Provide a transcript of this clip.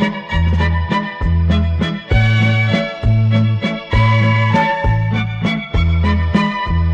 (no speech)